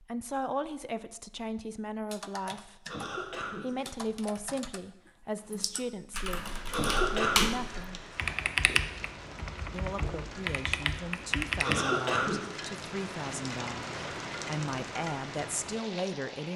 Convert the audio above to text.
And so all his efforts to change his manner of life, he meant to live more simply, as the students lived, making nothing. Annual appropriation from $2,000 to $3,000. And might add that still later it